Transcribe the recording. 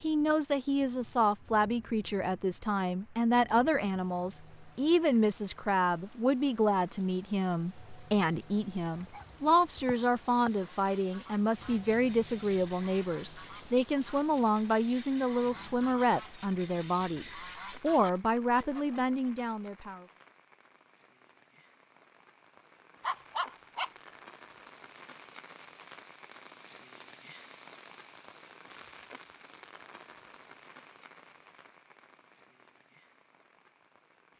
He knows that he is a soft, flabby creature at this time, and that other animals, even Mrs. Crab, would be glad to meet him and eat him. Lobsters are fond of fighting and must be very disagreeable neighbors. They can swim along by using the little swimmerettes under their bodies, or by rapidly bending down their powerful.